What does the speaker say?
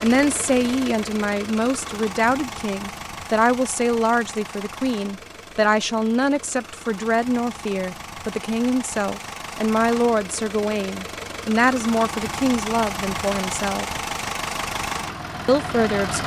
And then say ye unto my most redoubted king, that I will say largely for the queen, that I shall none accept for dread nor fear, but the king himself, and my lord Sir Gawain, and that is more for the king's love than for himself. Still further